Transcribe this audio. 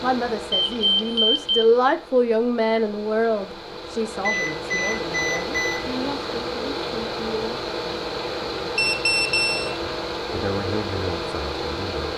My mother says he is the most delightful young man in the world. She saw him this morning already. He must have been there were no girls outside.